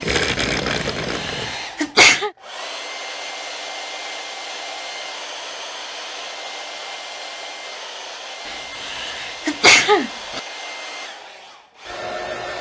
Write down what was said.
(no speech)